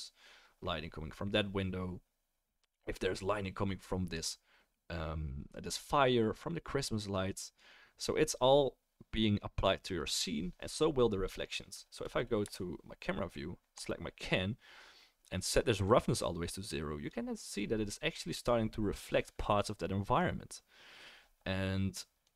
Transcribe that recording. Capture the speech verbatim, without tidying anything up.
lightning coming from that window, if there's lightning coming from this um, this fire, from the Christmas lights. So it's all being applied to your scene, and so will the reflections. So if I go to my camera view, select my can, and set this roughness all the way to zero, you can then see that it is actually starting to reflect parts of that environment. And